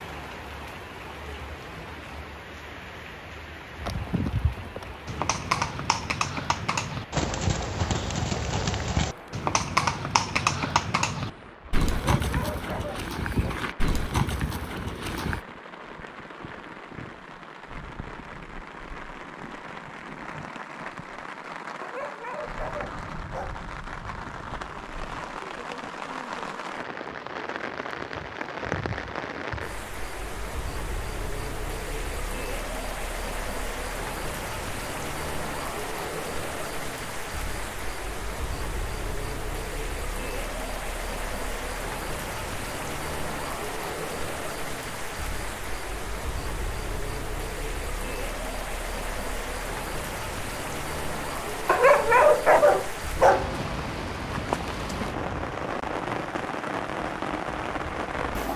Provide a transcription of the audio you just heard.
(no speech)